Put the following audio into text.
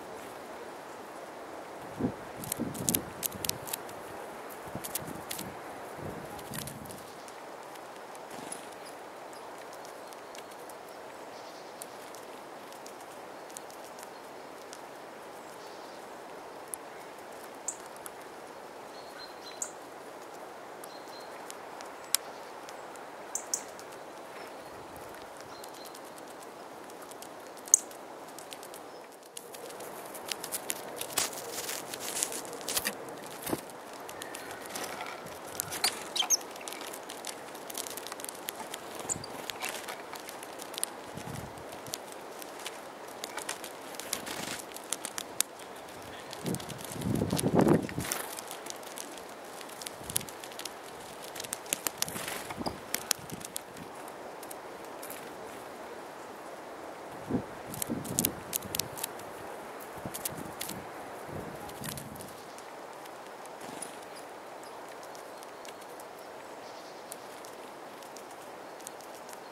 (no speech)